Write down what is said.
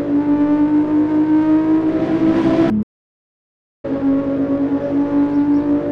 (no speech)